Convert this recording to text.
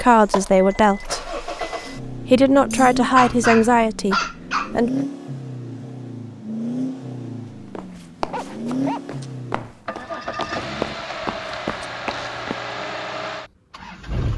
cards as they were dealt. He did not try to hide his anxiety, and